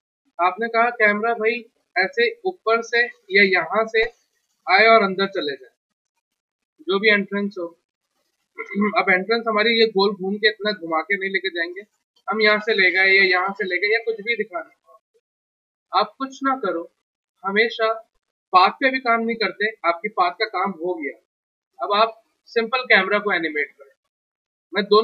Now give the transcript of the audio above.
आपने कहा कैमरा भाई ऐसे ऊपर से या यहाँ से आए और अंदर चले जाए, जो भी एंट्रेंस हो। अब एंट्रेंस हमारी ये गोल घूम के इतना घुमा के नहीं लेके जाएंगे, हम यहाँ से ले गए या यहाँ से ले गए या कुछ भी दिखाना। आप कुछ ना करो, हमेशा पाथ पे भी काम नहीं करते, आपकी पाथ का काम हो गया, अब आप सिंपल कैमरा को एनिमेट करें। मैं दोनों